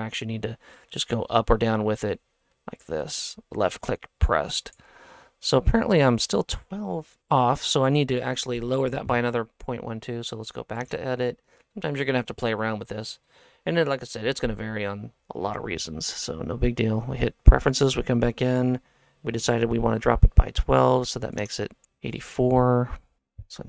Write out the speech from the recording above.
actually need to just go up or down with it like this, left click pressed. So apparently I'm still 12 off, so I need to actually lower that by another 0.12. So let's go back to edit. Sometimes you're going to have to play around with this. And then, like I said, it's going to vary on a lot of reasons, so no big deal. We hit preferences, we come back in. We decided we want to drop it by 12, so that makes it 84. So